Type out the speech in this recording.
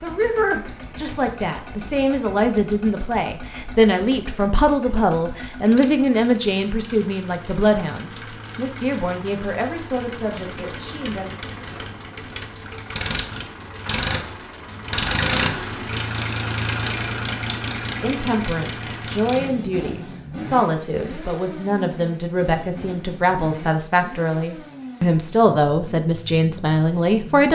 The river, just like that, the same as Eliza did in the play. Then I leaped from puddle to puddle, and Living and Emma Jane pursued me like the bloodhounds. Miss Dearborn gave her every sort of subject that she invented. Intemperance, joy and duty, solitude, but with none of them did Rebecca seem to grapple satisfactorily. "Him still, though," said Miss Jane smilingly, "for I don't